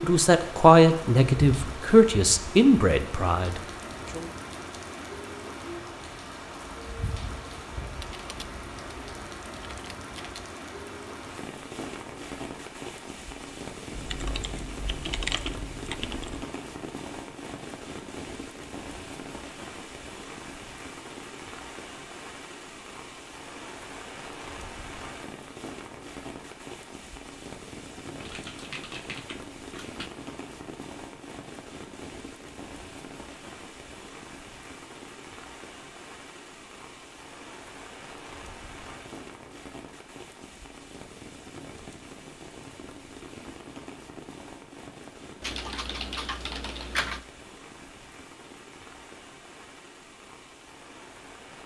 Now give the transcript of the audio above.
produce that quiet, negative, courteous, inbred pride.